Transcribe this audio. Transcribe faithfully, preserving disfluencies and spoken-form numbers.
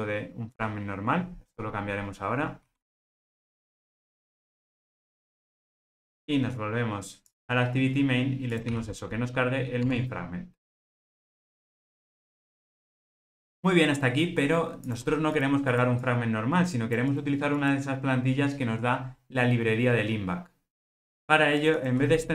de un fragment normal. Esto lo cambiaremos ahora. Y nos volvemos al activity main y le decimos eso, que nos cargue el main fragment. Muy bien hasta aquí, pero nosotros no queremos cargar un fragment normal, sino queremos utilizar una de esas plantillas que nos da la librería de Limback. Para ello, en vez de